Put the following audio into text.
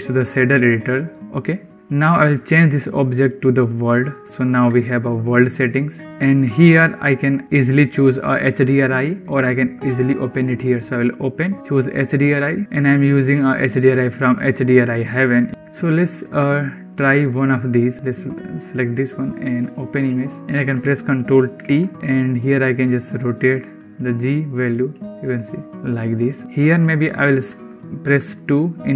So the shader editor. Okay, now I will change this object to the world. So now we have a world settings, and here I can easily choose a HDRI, or I can easily open it here. So I will open, choose HDRI, and I am using a HDRI from HDRI Heaven. So let's try one of these. Let's select this one and open image, and I can press Ctrl T, and here I can just rotate the G value, you can see like this. Here maybe I will press 2 in